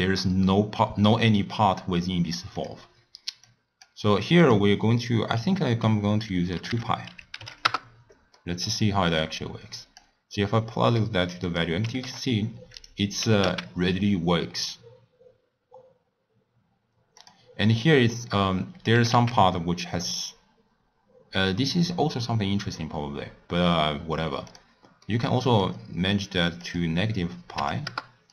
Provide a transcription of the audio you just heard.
there is no any part within this valve. So here we're going to, I think I'm going to use a 2pi. Let's see how it actually works. So if I plug that to the value empty, you can see it's readily works. And here is there is some part which has this is also something interesting probably, but whatever. You can also manage that to -pi.